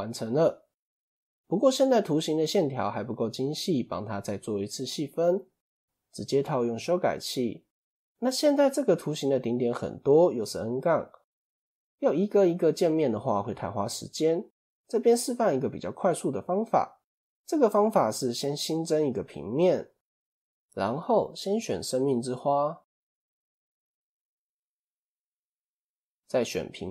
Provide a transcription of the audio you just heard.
完成了。不过现代图形的线条还不够精细，帮它再做一次细分，直接套用修改器。那现在这个图形的顶点很多，又是 N 杠，要一个一个见面的话会太花时间。这边示范一个比较快速的方法，这个方法是先新增一个平面，然后先选生命之花，再选平